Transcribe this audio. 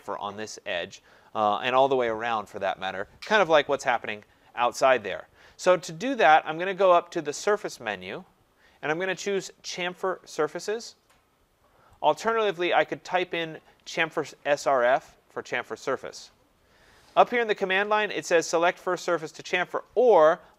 chamfer on this edge, and all the way around for that matter, kind of like what's happening outside there. So to do that, I'm going to go up to the Surface menu, and I'm going to choose Chamfer Surfaces. Alternatively, I could type in Chamfer SRF for chamfer surface. Up here in the command line, it says select first surface to chamfer, or